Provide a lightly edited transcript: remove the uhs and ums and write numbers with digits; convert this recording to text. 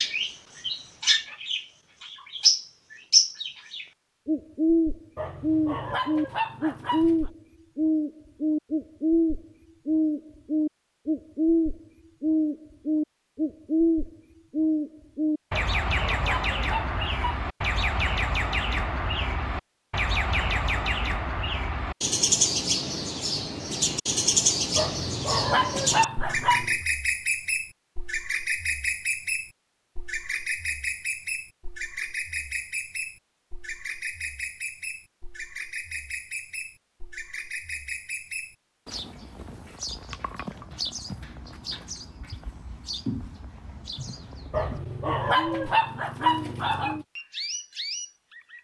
(no speech)